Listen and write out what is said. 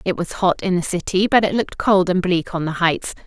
It was hot in the city, but it looked cold and bleak on the heights.